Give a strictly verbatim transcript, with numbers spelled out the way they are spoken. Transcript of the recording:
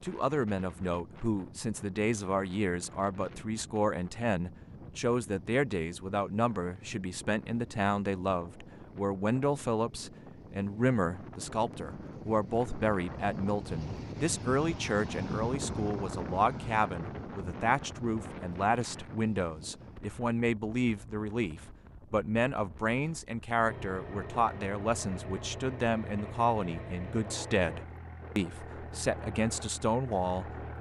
Two other men of note who, since the days of our years are but threescore and ten, chose that their days without number should be spent in the town they loved, were Wendell Phillips and Rimmer the sculptor, who are both buried at Milton. This early church and early school was a log cabin with a thatched roof and latticed windows, if one may believe the relief. But men of brains and character were taught there lessons which stood them in the colony in good stead. Set against a stone wall,